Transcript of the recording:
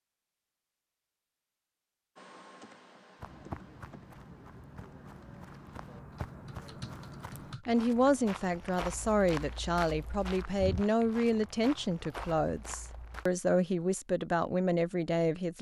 And he was in fact rather sorry that Charlie probably paid no real attention to clothes, as though he whispered about women every day of his